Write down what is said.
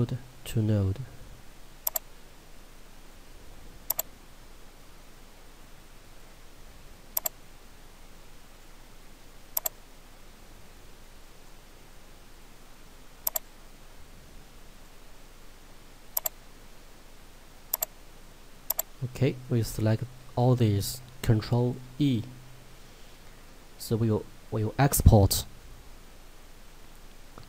to node. Okay, we select all these, Control E. So we will export